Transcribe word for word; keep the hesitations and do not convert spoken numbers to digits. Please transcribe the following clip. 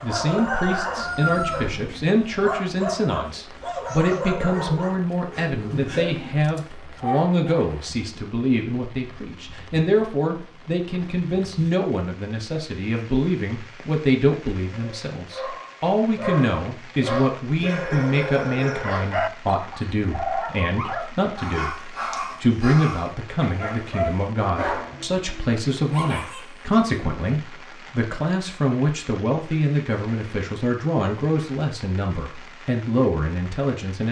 the same priests and archbishops and churches and synods, but it becomes more and more evident that they have long ago ceased to believe in what they preach, and therefore they can convince no one of the necessity of believing what they don't believe themselves. All we can know is what we who make up mankind ought to do, and not to do, to bring about the coming of the kingdom of God. Such places of honor. Consequently, the class from which the wealthy and the government officials are drawn grows less in number, and lower in intelligence and